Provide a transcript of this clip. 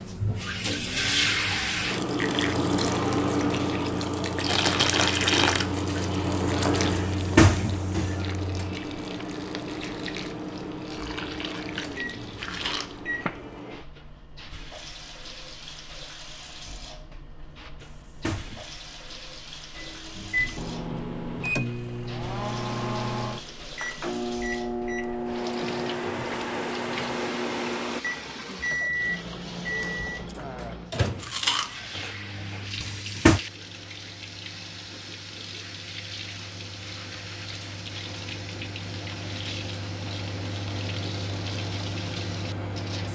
(no speech)